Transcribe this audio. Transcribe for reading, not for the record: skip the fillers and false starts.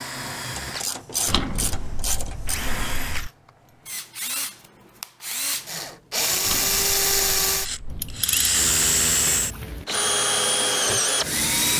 (no speech)